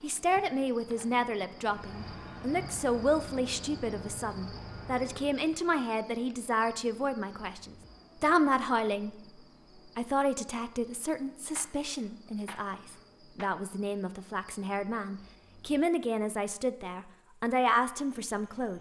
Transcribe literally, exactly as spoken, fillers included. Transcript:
He stared at me with his nether lip dropping, and looked so willfully stupid of a sudden that it came into my head that he desired to avoid my questions. Damn that howling! I thought I detected a certain suspicion in his eyes. That was the name of the flaxen-haired man. Came in again as I stood there, and I asked him for some clothes.